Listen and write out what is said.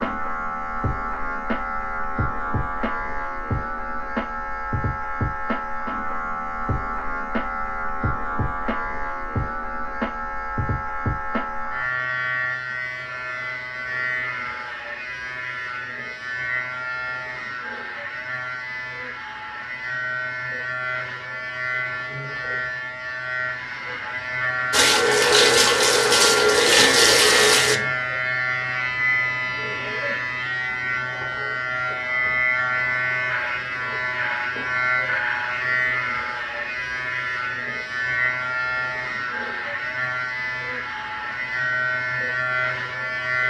(no speech)